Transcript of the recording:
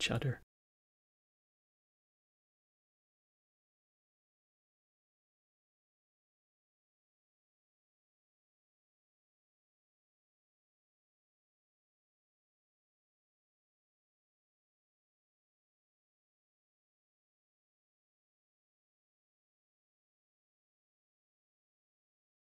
each other.